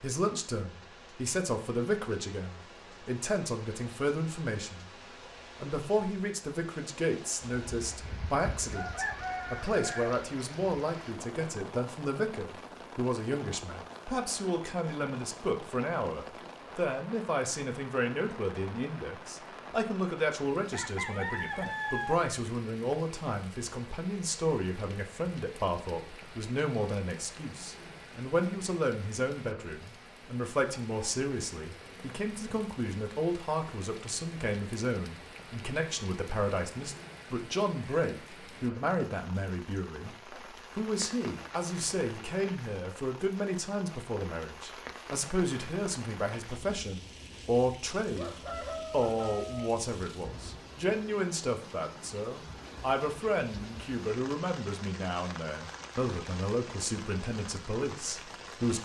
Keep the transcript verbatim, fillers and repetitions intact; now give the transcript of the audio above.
His lunch done, he set off for the vicarage again, intent on getting further information, and before he reached the vicarage gates noticed, by accident, a place whereat he was more likely to get it than from the vicar, who was a youngish man. "Perhaps you will kindly lend me this book for an hour. Then, if I see anything very noteworthy in the index, I can look at the actual registers when I bring it back." But Bryce was wondering all the time if his companion's story of having a friend at Barthorpe was no more than an excuse, and when he was alone in his own bedroom, and reflecting more seriously, he came to the conclusion that old Harker was up to some game of his own in connection with the Paradise Mystery. But John Brake, who married that Mary Bewery, who was he? As you say, he came here for a good many times before the marriage. I suppose you'd hear something about his profession, or trade, or whatever it was. "Genuine stuff, that, sir. I've a friend in Cuba who remembers me now and then, other than the local superintendent of police, who was